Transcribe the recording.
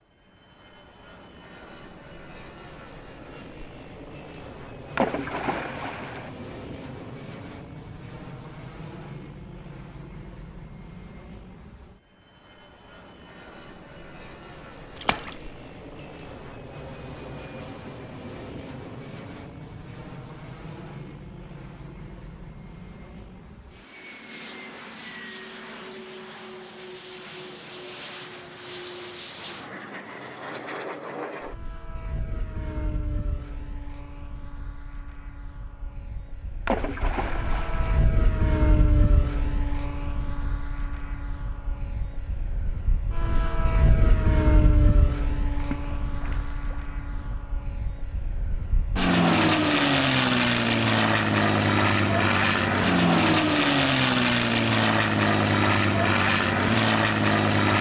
(no speech)